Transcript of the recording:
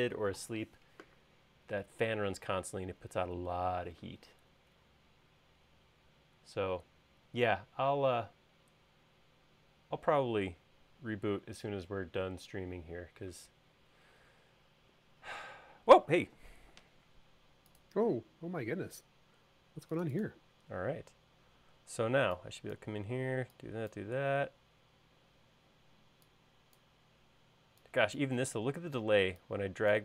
or asleep, that fan runs constantly and it puts out a lot of heat. So yeah, I'll probably reboot as soon as we're done streaming here, because whoa, hey, oh my goodness, what's going on here? All right, so now I should be able to come in here, do that. Gosh, even this, so look at the delay when I drag